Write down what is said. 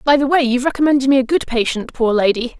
By the way, you've recommended me a good patient, poor lady.